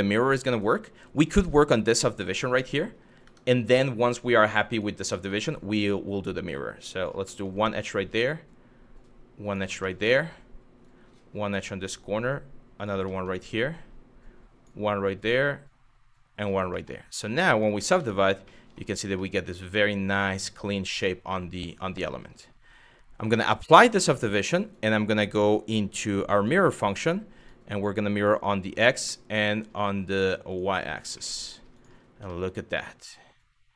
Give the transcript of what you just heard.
the mirror is going to work, we could work on this subdivision right here. And then once we are happy with the subdivision, we will do the mirror. So let's do one edge right there, one edge right there, one edge on this corner, another one right here, one right there, and one right there. So now when we subdivide, you can see that we get this very nice clean shape on the element. I'm going to apply the subdivision, and I'm going to go into our mirror function, and we're going to mirror on the X and on the Y axis. And look at that.